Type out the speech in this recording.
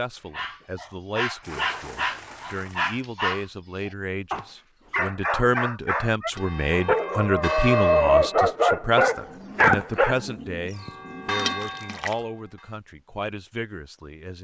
successfully as the lay schools did during the evil days of later ages, when determined attempts were made under the penal laws to suppress them. And at the present day, they are working all over the country quite as vigorously as